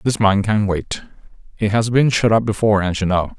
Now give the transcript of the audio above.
This mine can wait. It has been shut up before, as you know.